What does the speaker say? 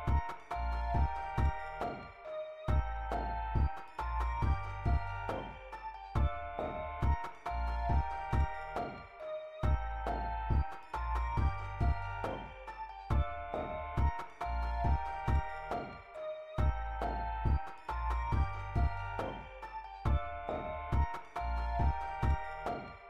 (no speech)